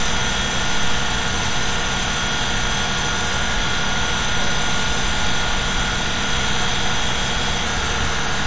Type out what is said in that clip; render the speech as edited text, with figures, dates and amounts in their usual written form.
(no speech)